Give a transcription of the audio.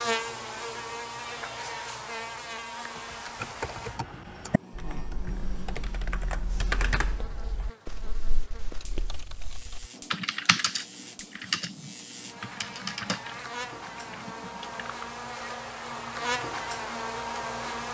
(no speech)